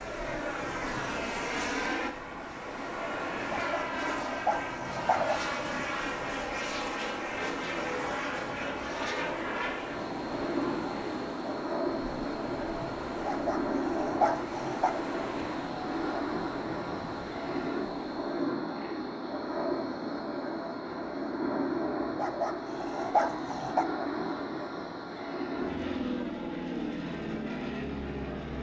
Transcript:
(no speech)